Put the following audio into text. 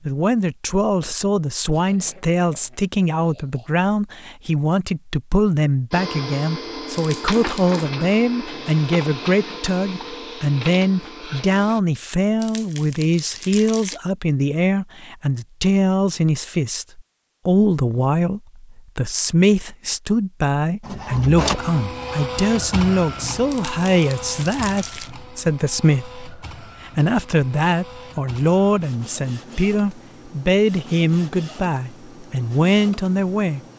But when the troll saw the swine's tail sticking out of the ground, he wanted to pull them back again, so he caught hold of them and gave a great tug, and then down he fell with his heels up in the air and the tails in his fist. All the while the smith stood by and looked on. "I daresn't look so high as that", said the smith. And after that our Lord and St. Peter bade him good-bye and went on their way.